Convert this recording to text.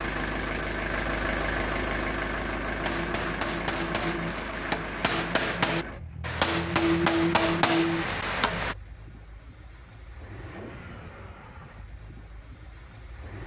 (no speech)